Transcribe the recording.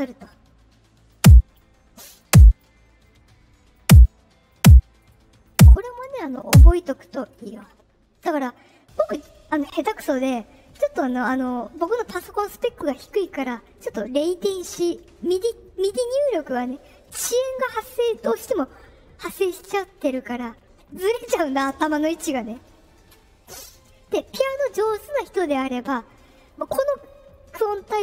取ると。これもね、覚えとくといいよ。だから、僕、下手くそで、ちょっと僕のパソコンスペックが低いから、ちょっとレイテンシー、ミディ入力はね、遅延が発生、どうしても発生しちゃってるから、ずれちゃうんだ、頭の位置がね。で、ピアノ上手な人であれば、このクオンタイ